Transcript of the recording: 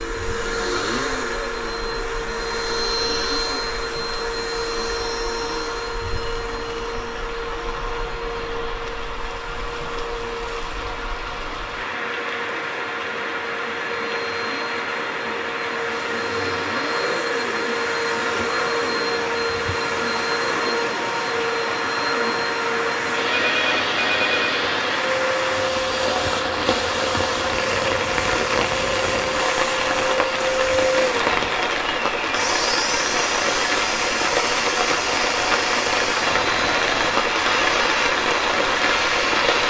(no speech)